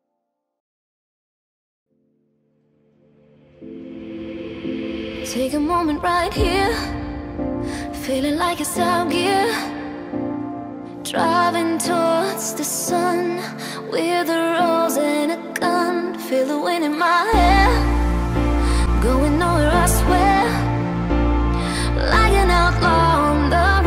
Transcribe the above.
Take a moment right here, feeling like it's out gear, driving towards the sun with a rose and a gun. Feel the wind in my hair, going nowhere I swear, like an outlaw on the